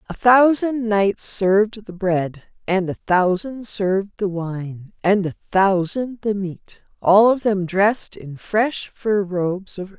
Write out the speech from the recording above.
1,000 knights served the bread, and 1,000 served the wine, and 1,000 the meat, all of them dressed in fresh fur robes of